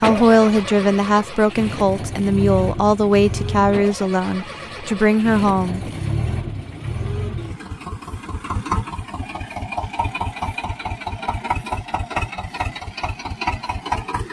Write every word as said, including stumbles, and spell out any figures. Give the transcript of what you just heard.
Alhoil had driven the half-broken colt and the mule all the way to Caruz alone to bring her home.